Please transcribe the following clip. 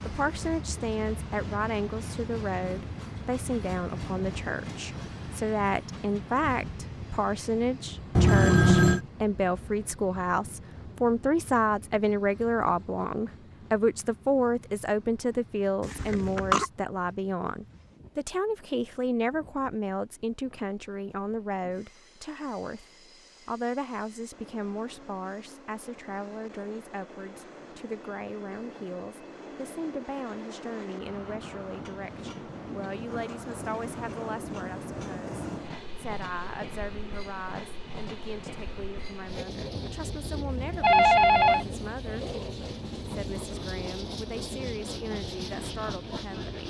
The parsonage stands at right angles to the road, facing down upon the church, so that, in fact, parsonage, church, and Belfried Schoolhouse form three sides of an irregular oblong, of which the fourth is open to the fields and moors that lie beyond. The town of Keighley never quite melts into country on the road to Haworth, although the houses become more sparse as the traveler journeys upwards to the grey round hills that seem to bound his journey in a westerly direction. "Well, you ladies must always have the last word, I suppose," said I, observing her rise and begin to take leave of my mother. "I trust my son will never be ashamed of his mother," said Mrs. Graham, with a serious energy that startled the company.